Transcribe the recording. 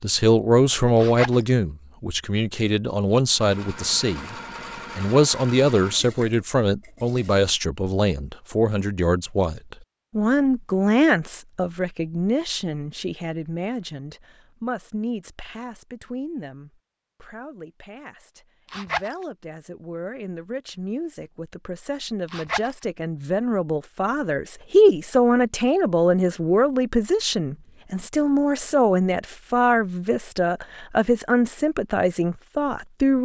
This hill rose from a wide lagoon, which communicated on one side with the sea, and was on the other separated from it only by a strip of land, 400 yards wide. One glance of recognition, she had imagined, must needs pass between them. Proudly passed, enveloped as it were in the rich music with the procession of majestic and venerable fathers, he so unattainable in his worldly position, and still more so in that far vista of his unsympathizing thought through